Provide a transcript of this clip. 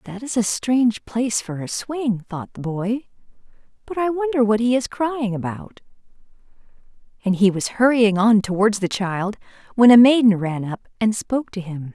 "That is a strange place for a swing," thought the boy. "But I wonder what he is crying about." And he was hurrying on towards the child when a maiden ran up and spoke to him.